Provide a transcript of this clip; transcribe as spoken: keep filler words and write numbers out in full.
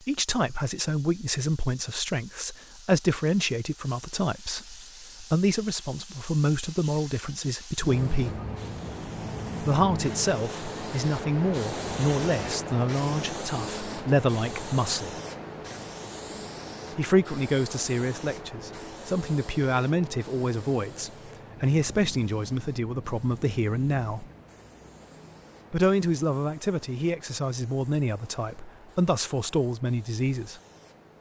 Each type has its own weaknesses and points of strengths as differentiated from other types, and these are responsible for most of the moral differences between people. The heart itself is nothing more nor less than a large, tough, leather-like muscle. He frequently goes to serious lectures, something the pure alimentive always avoids, and he especially enjoys them if they deal with the problem of the here and now. But owing to his love of activity, he exercises more than any other type, and thus forestalls many diseases.